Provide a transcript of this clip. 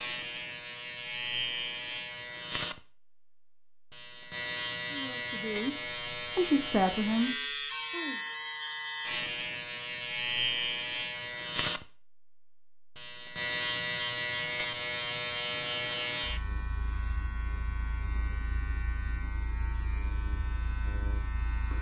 Something's bad for him.